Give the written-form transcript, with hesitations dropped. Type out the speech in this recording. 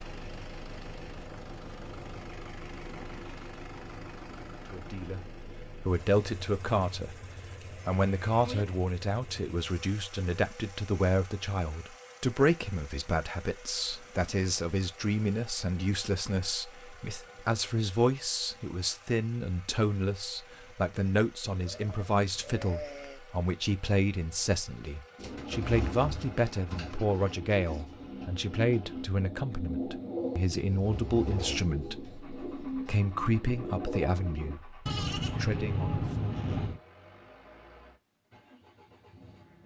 To a dealer who had dealt it to a carter, and when the carter had worn it out, it was reduced and adapted to the wear of the child. To break him of his bad habits, that is, of his dreaminess and uselessness. As for his voice, it was thin and toneless, like the notes on his improvised fiddle, on which he played incessantly. She played vastly better than poor Roger Gale, and she played to an accompaniment. His inaudible instrument came creeping up the avenue, treading on the floor.